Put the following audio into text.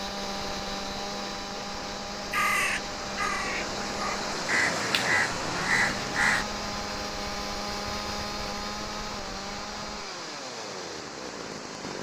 (no speech)